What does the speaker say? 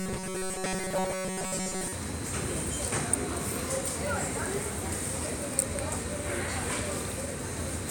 (no speech)